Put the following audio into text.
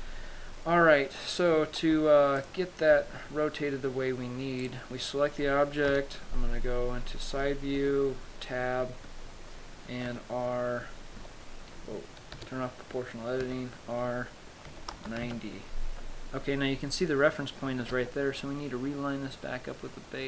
Alright, so to get that rotated the way we need, we select the object. I'm going to go into side view, tab, and R, turn off proportional editing, R90. Okay, now you can see the reference point is right there, so we need to reline this back up with the base.